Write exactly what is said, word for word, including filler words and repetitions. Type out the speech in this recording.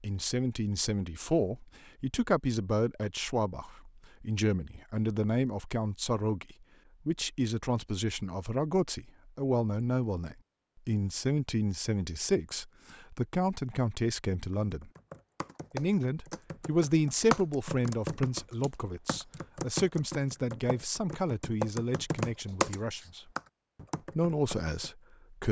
In seventeen seventy-four, he took up his abode at Schwabach in Germany under the name of Count Zarogi, which is a transposition of Ragozzi, a well-known noble name. In seventeen seventy-six, the Count and Countess came to London. In England, he was the inseparable friend of Prince Lobkowitz, a circumstance that gave some color to his alleged connection with the Russians. Known also as